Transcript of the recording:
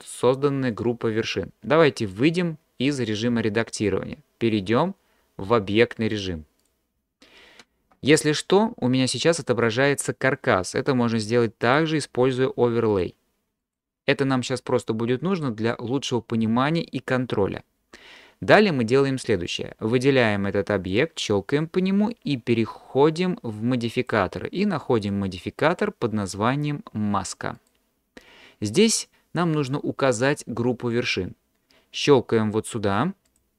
созданы группы вершин. Давайте выйдем из режима редактирования. Перейдем в объектный режим. Если что, у меня сейчас отображается каркас. Это можно сделать также, используя оверлей. Это нам сейчас просто будет нужно для лучшего понимания и контроля. Далее мы делаем следующее. Выделяем этот объект, щелкаем по нему и переходим в модификатор. И находим модификатор под названием маска. Здесь нам нужно указать группу вершин. Щелкаем вот сюда